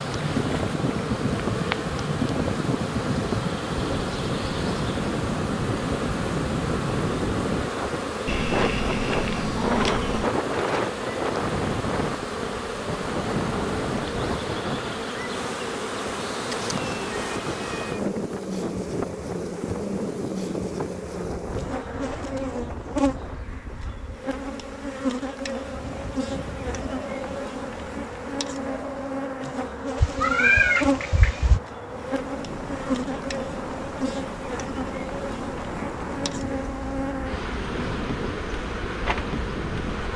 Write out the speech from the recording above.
(no speech)